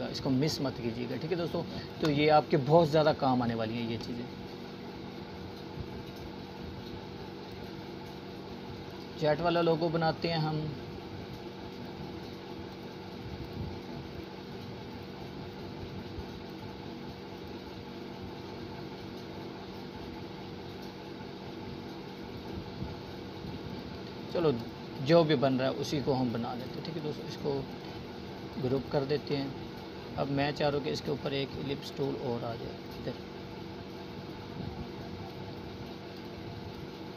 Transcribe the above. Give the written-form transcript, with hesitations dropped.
इसको मिस मत कीजिएगा, ठीक है दोस्तों। तो ये आपके बहुत ज़्यादा काम आने वाली हैं ये चीज़ें। चैट वाला लोगो बनाते हैं हम। चलो जो भी बन रहा है उसी को हम बना लेते हैं, ठीक है दोस्तों। इसको ग्रुप कर देते हैं। अब मैं चाह रहा हूँ कि इसके ऊपर एक इलिप्स टूल और आ जाए इधर।